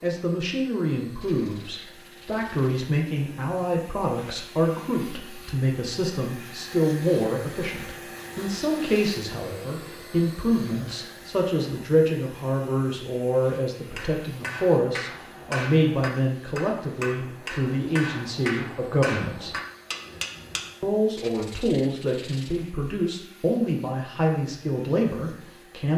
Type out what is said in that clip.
As the machinery improves, factories making allied products are grouped to make a system still more efficient. In some cases, however, improvements, such as the dredging of harbors or as the protecting of forests, are made by men collectively through the agency of governments. Tools or tools that can be produced only by highly skilled labor